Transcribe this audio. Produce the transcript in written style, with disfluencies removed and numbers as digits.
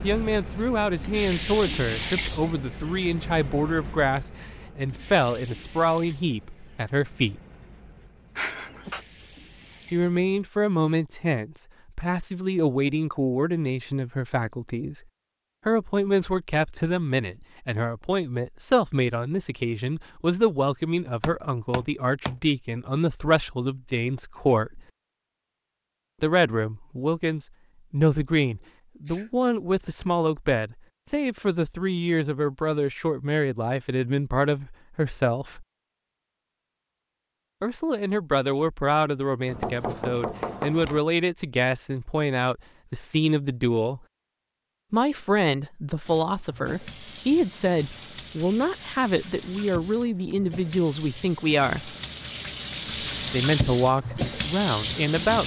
The young man threw out his hands towards her, tripped over the 3-inch-high border of grass, and fell in a sprawling heap at her feet. He remained for a moment tense, passively awaiting coordination of her faculties. Her appointments were kept to the minute, and her appointment, self-made on this occasion, was the welcoming of her uncle the Archdeacon on the threshold of Dane's Court. The Red Room, Wilkins? No, the Green. The one with the small oak bed. Save for the 3 years of her brother's short married life, it had been part of herself. Ursula and her brother were proud of the romantic episode, and would relate it to guests and point out the scene of the duel. My friend, the philosopher, he had said, "We'll not have it that we are really the individuals we think we are." They meant to walk round and about